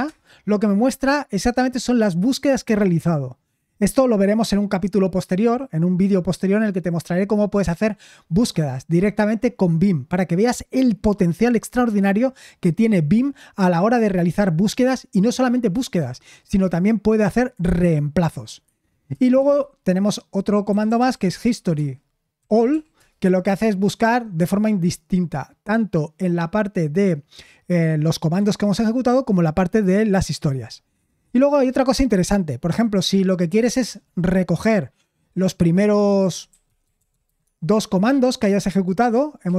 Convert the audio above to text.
lo que me muestra exactamente son las búsquedas que he realizado. Esto lo veremos en un capítulo posterior, en un vídeo posterior en el que te mostraré cómo puedes hacer búsquedas directamente con BIM, para que veas el potencial extraordinario que tiene BIM a la hora de realizar búsquedas, y no solamente búsquedas, sino también puede hacer reemplazos. Y luego tenemos otro comando más que es History All, que lo que hace es buscar de forma indistinta, tanto en la parte de los comandos que hemos ejecutado como en la parte de las historias. Y luego hay otra cosa interesante. Por ejemplo, si lo que quieres es recoger los primeros 2 comandos que hayas ejecutado, hemos